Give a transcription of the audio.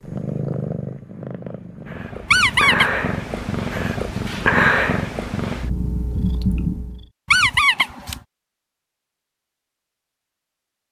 (no speech)